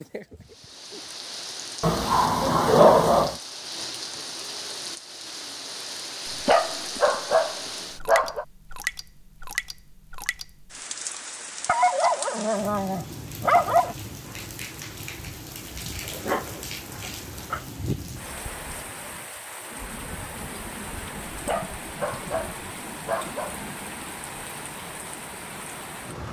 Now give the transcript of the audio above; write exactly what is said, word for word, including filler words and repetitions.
(no speech)